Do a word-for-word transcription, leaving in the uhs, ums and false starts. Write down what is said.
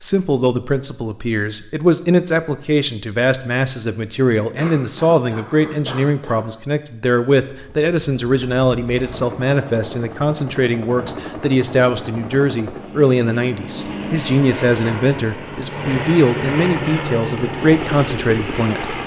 Simple though the principle appears, it was in its application to vast masses of material and in the solving of great engineering problems connected therewith that Edison's originality made itself manifest in the concentrating works that he established in New Jersey early in the nineties. His genius as an inventor is revealed in many details of the great concentrating plant.